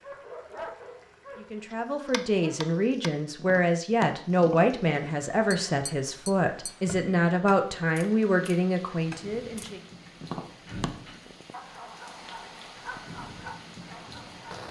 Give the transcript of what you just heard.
You can travel for days in regions where as yet no white man has ever set his foot. Is it not about time we were getting acquainted and shaking?